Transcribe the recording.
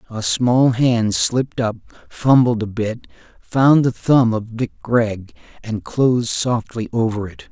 A small hand slipped up, fumbled a bit, found the thumb of Vic Gregg, and closed softly over it.